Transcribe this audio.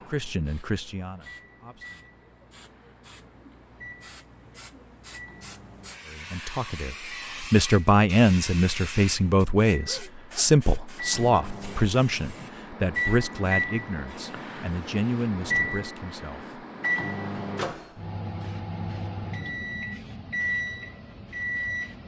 Christian and Christiana. Obstinate and talkative. Mr. By-Ends and Mr. Facing Both Ways. Simple, sloth, presumption, that brisk lad ignorance, and the genuine Mr. Brisk himself.